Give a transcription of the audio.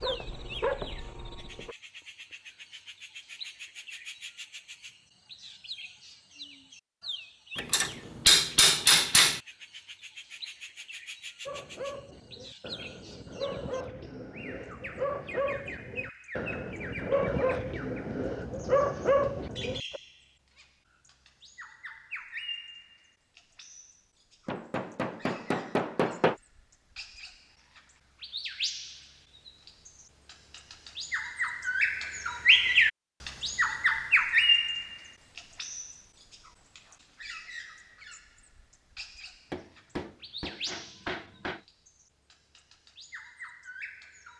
(no speech)